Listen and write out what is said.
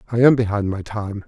I am behind my time.